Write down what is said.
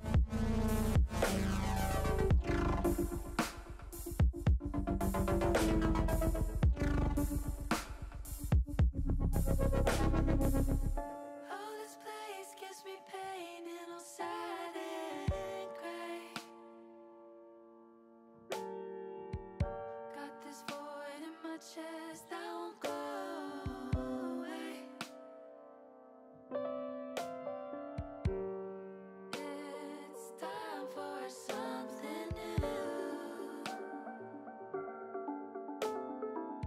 (no speech)